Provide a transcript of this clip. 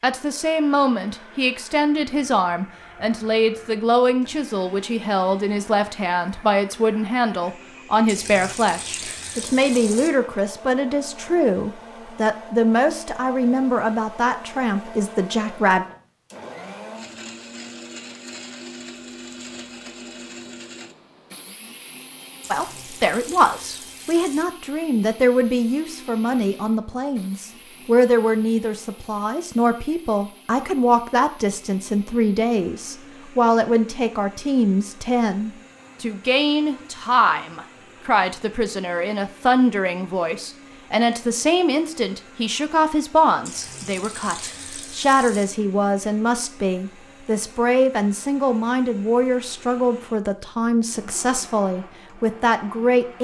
At the same moment, he extended his arm and laid the glowing chisel which he held in his left hand by its wooden handle on his bare flesh. It may be ludicrous, but it is true that the most I remember about that tramp is the jackrabbit. Well, there it was. We had not dreamed that there would be use for money on the plains. Where there were neither supplies nor people, I could walk that distance in 3 days, while it would take our teams 10. To gain time, cried the prisoner in a thundering voice, and at the same instant he shook off his bonds. They were cut. Shattered as he was and must be, this brave and single-minded warrior struggled for the time successfully with that great